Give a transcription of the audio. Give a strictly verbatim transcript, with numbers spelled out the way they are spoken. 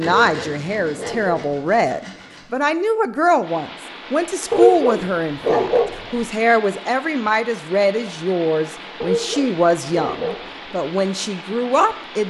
Nige, your hair is terrible red. But I knew a girl once, went to school with her in fact, whose hair was every mite as red as yours when she was young. But when she grew up, it